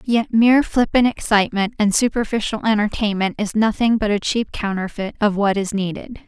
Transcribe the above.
Yet mere flippant excitement and superficial entertainment is nothing but a cheap counterfeit of what is needed.